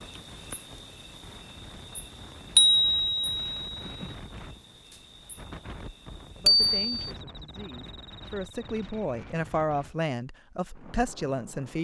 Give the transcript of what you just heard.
About the dangers of disease for a sickly boy in a far-off land, of pestilence and fever.